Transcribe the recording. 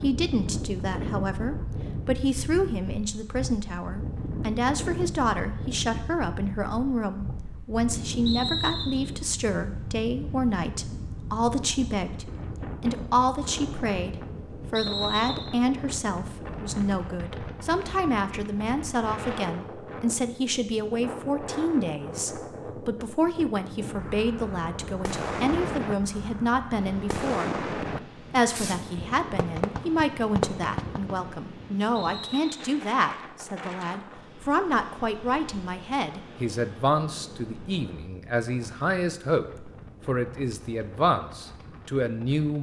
He didn't do that, however, but he threw him into the prison tower, and as for his daughter, he shut her up in her own room, whence she never got leave to stir day or night. All that she begged, and all that she prayed, for the lad and herself, was no good. Some time after, the man set off again, and said he should be away 14 days. But before he went, he forbade the lad to go into any of the rooms he had not been in before. As for that he had been in, he might go into that and welcome. "No, I can't do that," said the lad, "for I'm not quite right in my head." He's advanced to the evening as his highest hope, for it is the advance to a new